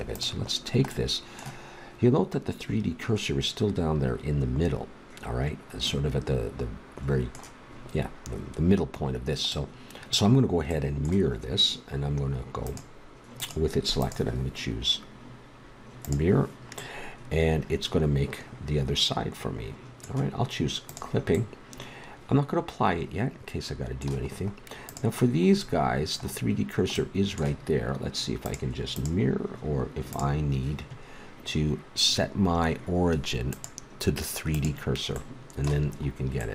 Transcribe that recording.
So let's take this. You'll note that the 3D cursor is still down there in the middle, all right? Sort of at the very, yeah, the middle point of this. So I'm going to go ahead and mirror this, and I'm going to go with it selected. I'm going to choose mirror, and it's going to make the other side for me. All right, I'll choose clipping. I'm not going to apply it yet in case I got to do anything. Now for these guys, the 3D cursor is right there. Let's see if I can just mirror, or if I need to set my origin to the 3D cursor, and then you can get it.